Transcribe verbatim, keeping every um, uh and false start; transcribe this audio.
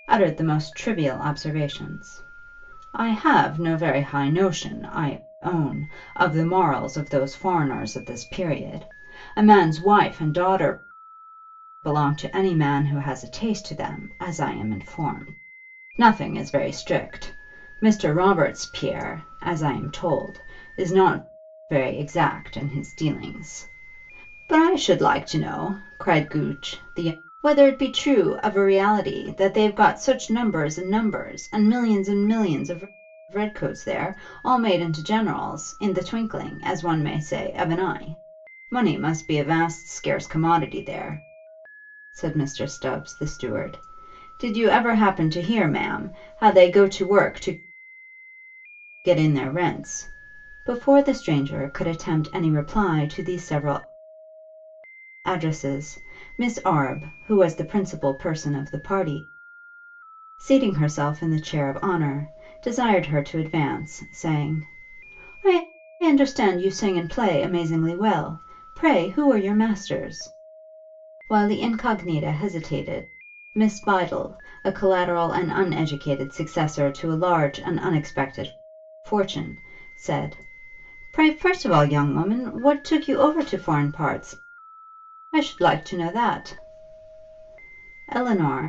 uttered the most trivial observations. I have no very high notion, I own, of the morals of those foreigners at this period. A man's wife and daughter belong to any man who has a taste to them, as I am informed. Nothing is very strict. Mister Robertspierre, as I am told, is not very exact in his dealings. But I should like to know, cried Gooch, the whether it be true of a reality that they've got such numbers and numbers, and millions and millions of redcoats there, all made into generals, in the twinkling, as one may say, of an eye. Money must be a vast scarce commodity there, said Mister Stubbs, the steward. Did you ever happen to hear, ma'am, how they go to work to get in their rents? Before the stranger could attempt any reply to these several addresses, Miss Arbe, who was the principal person of the party, seating herself in the chair of honour, desired her to advance, saying, I understand you sing and play amazingly well. Pray, who are your masters? While the incognita hesitated, Miss Bydel, a collateral and uneducated successor to a large and unexpected fortune, said, Pray, first of all, young woman, what took you over to foreign parts? I should like to know that. Elinor,